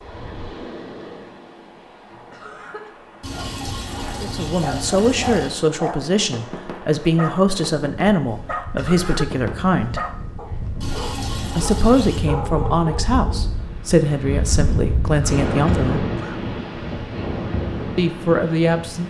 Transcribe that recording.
It's a woman so assured of social position as being the hostess of an animal of his particular kind. I suppose it came from Onyx House, said Henriette simply, glancing at the envelope. For the absent